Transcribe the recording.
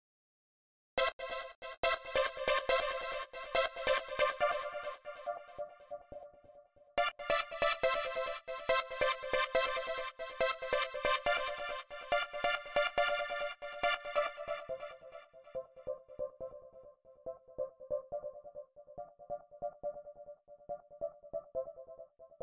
(no speech)